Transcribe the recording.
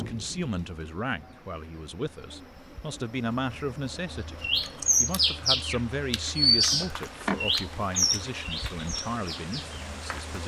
concealment of his rank while he was with us must have been a matter of necessity. He must have had some very serious motive for occupying a position so entirely beneath him as his position.